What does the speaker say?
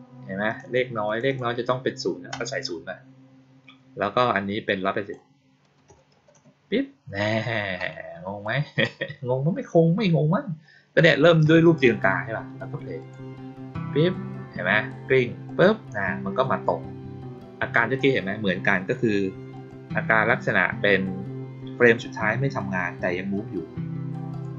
เห็นไหมเลขน้อยจะต้องเป็น0นะก็ใส่0ไปแล้วก็อันนี้เป็น180ปิ๊บแน่งงไหม งงก็ไม่งงมั้งก็เนี่ยเริ่มด้วยรูปตีลังกาใช่ป่ะแล้วก็เพลย์ปิ๊บเห็นไหมกลิ้งปุ๊บมันก็มาตกอาการเมื่อกี้เห็นไหมเหมือนกันก็คืออาการลักษณะเป็นเฟรมสุดท้ายไม่ทำงานแต่ยังมูฟอยู่